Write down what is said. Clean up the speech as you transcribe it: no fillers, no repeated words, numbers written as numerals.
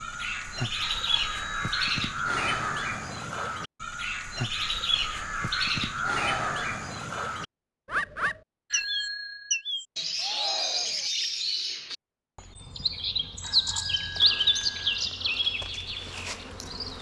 (no speech)